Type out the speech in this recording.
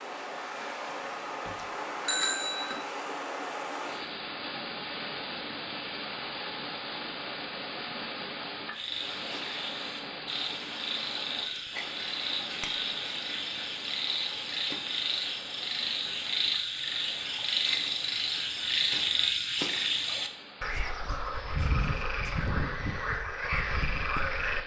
(no speech)